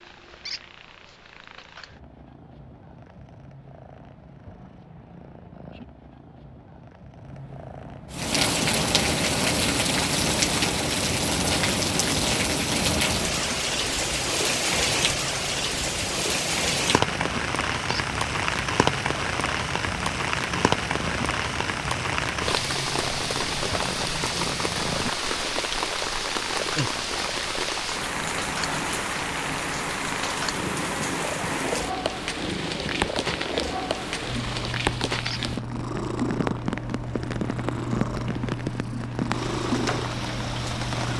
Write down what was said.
(no speech)